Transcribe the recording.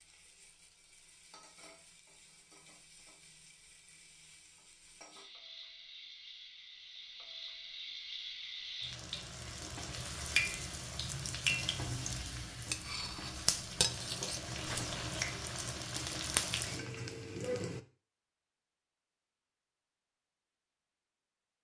(no speech)